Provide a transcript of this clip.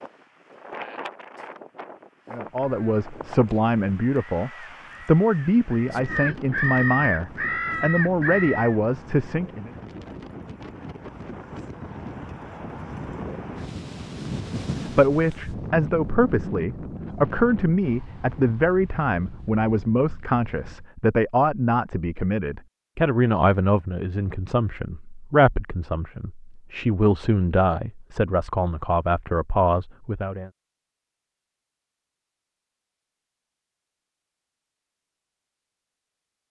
and of all that was sublime and beautiful, the more deeply I sank into my mire, and the more ready I was to sink in it. But which, as though purposely, occurred to me at the very time when I was most conscious that they ought not to be committed. Katerina Ivanovna is in consumption, rapid consumption. She will soon die, said Raskolnikov after a pause, without answer.